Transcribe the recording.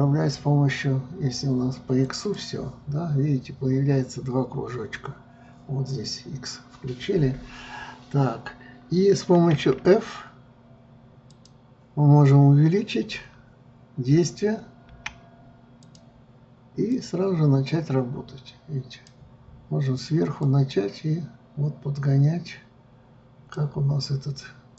Управлять с помощью, если у нас по X все, да, видите, появляется два кружочка. Вот здесь X включили. Так, и с помощью F мы можем увеличить действие и сразу же начать работать. Видите, можем сверху начать и вот подгонять, как у нас этот